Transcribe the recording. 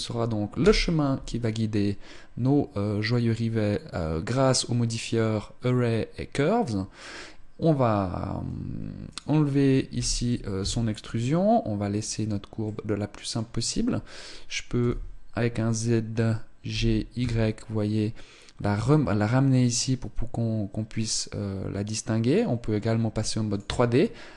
sera donc le chemin qui va guider nos joyeux rivets grâce aux modifieurs Array et Curves. On va enlever ici son extrusion, on va laisser notre courbe de la plus simple possible. Je peux, avec un Z, G, Y, vous voyez, la ramener ici pour qu'on puisse la distinguer. On peut également passer en mode 3D